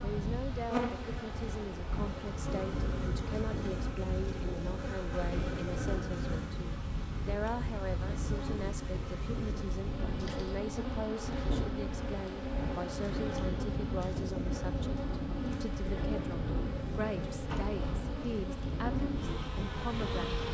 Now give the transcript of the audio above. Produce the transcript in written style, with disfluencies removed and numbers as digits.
There is no doubt that hypnotism is a complex state which cannot be explained in an offhand way in a sentence or two. There are, however, certain aspects of hypnotism which we may suppose sufficiently explained by certain scientific writers on the subject. To the kedron, grapes, dates, pears, apples, and pomegranate